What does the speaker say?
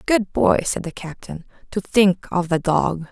"Good boy," said the captain, "to think of the dog."